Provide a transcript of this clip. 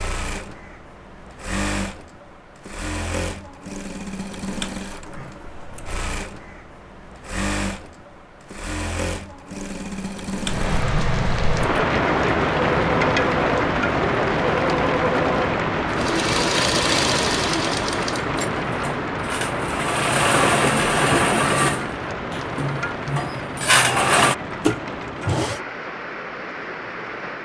(no speech)